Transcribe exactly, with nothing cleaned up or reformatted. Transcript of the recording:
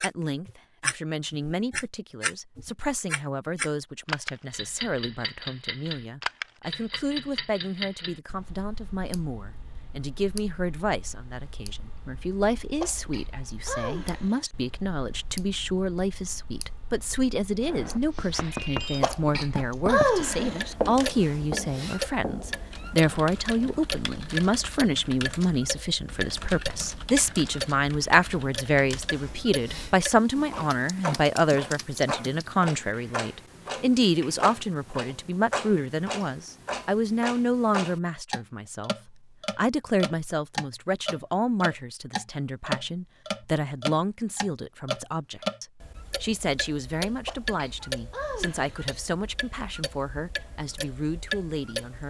at length, after mentioning many particulars, suppressing, however, those which must have necessarily brought it home to Amelia, I concluded with begging her to be the confidante of my amour, and to give me her advice on that occasion. Murphy, life is sweet, as you say. That must be acknowledged. To be sure, life is sweet. But sweet as it is, no persons can advance more than they are worth to save it. All here, you say, are friends. Therefore I tell you openly, you must furnish me with money sufficient for this purpose. This speech of mine was afterwards variously repeated, by some to my honor, and by others represented in a contrary light. Indeed, it was often reported to be much ruder than it was. I was now no longer master of myself. I declared myself the most wretched of all martyrs to this tender passion, that I had long concealed it from its objects. She said she was very much obliged to me, since I could have so much compassion for her as to be rude to a lady on her